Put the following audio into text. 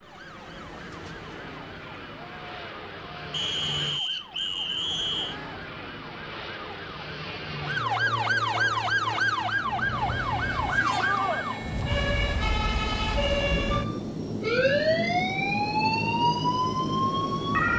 (no speech)